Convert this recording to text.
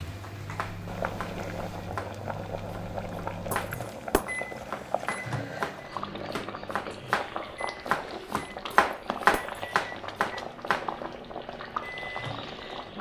(no speech)